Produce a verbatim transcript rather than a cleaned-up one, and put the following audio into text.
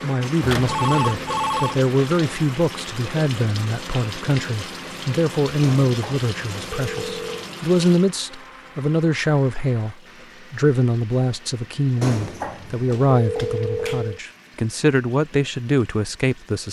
My reader must remember that there were very few books to be had then in that part of the country, and therefore any mode of literature was precious. It was in the midst of another shower of hail, driven on the blasts of a keen wind, that we arrived at the little cottage. Considered what they should do to escape the